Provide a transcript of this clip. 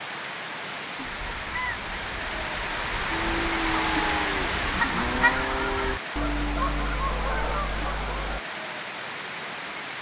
(no speech)